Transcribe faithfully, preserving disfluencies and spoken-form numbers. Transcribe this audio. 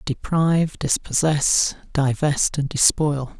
deprive, dispossess, divest and despoil.